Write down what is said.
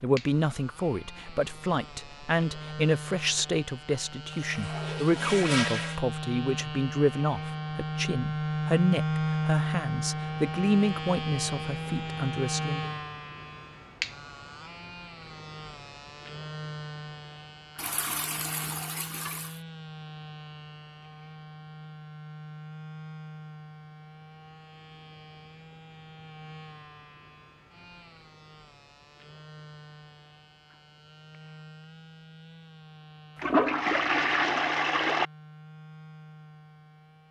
There would be nothing for it but flight, and, in a fresh state of destitution, a recalling of poverty which had been driven off, her chin, her neck, her hands, the gleaming whiteness of her feet under a slender.